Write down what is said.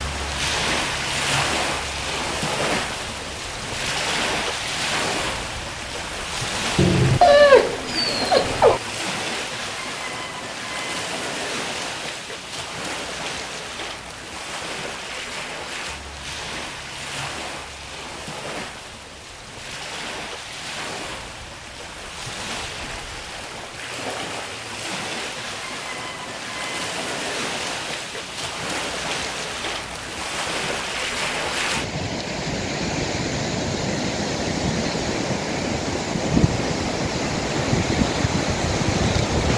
(no speech)